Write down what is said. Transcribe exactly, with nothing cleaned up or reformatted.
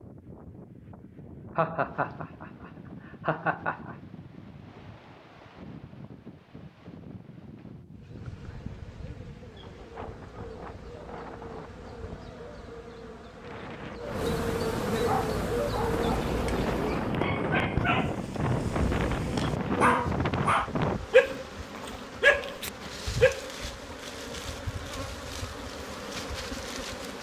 (no speech)